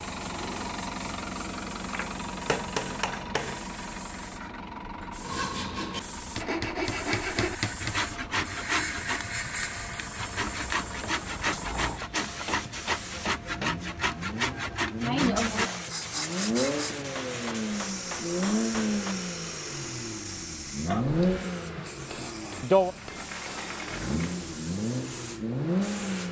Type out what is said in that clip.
Yo